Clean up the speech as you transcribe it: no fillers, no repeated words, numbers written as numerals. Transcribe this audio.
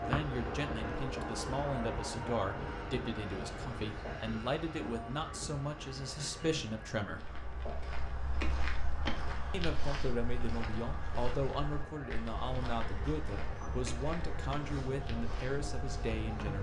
Then you gently pinched the small end of a cigar, dipped it into his coffee, and lighted it with not so much as a suspicion of tremor. The name of Comte Remy de Morbihan, although unrecorded in the Almanach de Goethe, was one to conjure with in the Paris of his day in general.